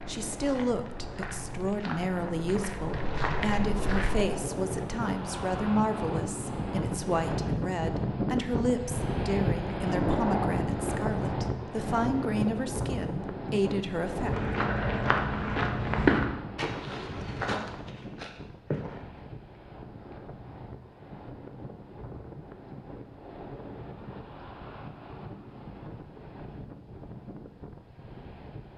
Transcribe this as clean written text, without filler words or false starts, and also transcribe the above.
She still looked extraordinarily youthful, and if her face was at times rather marvelous in its white and red, and her lips daring in their pomegranate scarlet, the fine grain of her skin aided her effect.